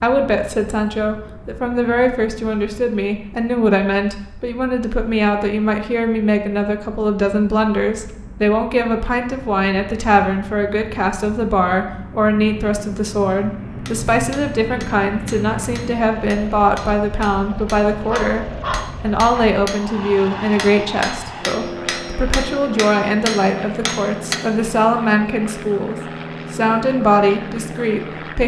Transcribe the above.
"I would bet," said Sancho, "that from the very first you understood me, and knew what I meant, but you wanted to put me out that you might hear me make another couple of dozen blunders. They won't give a pint of wine at the tavern for a good cast of the bar, or a neat thrust of the sword." The spices of different kinds did not seem to have been bought by the pound, but by the quarter, and all lay open to view in a great chest. The perpetual joy and delight of the courts of the Salamancan schools, sound in body, discreet,